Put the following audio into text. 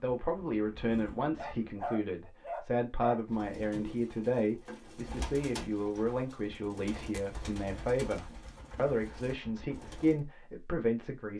They will probably return at once, he concluded. Sad part of my errand here today is to see if you will relinquish your lease here in their favour. Further exertions heat the skin, it prevents a greasy